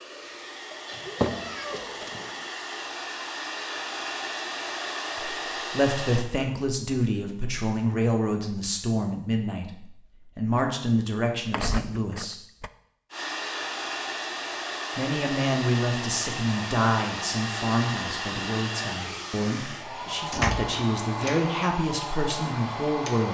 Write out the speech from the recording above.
left their thankless duty of patrolling railroads in the storm at midnight, and marched in the direction of St. Louis. Many a man we left to sicken and die at some farmhouse by the roadside, or she thought that she was the very happiest person in the whole world.